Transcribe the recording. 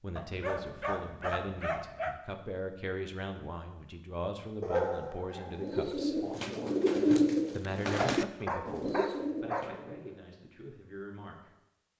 when the tables are full of bread and meat, and the cupbearer carries round wine, which he draws from the bowl and pours into the cups. The matter never struck me before, but I quite recognize the truth of your remark.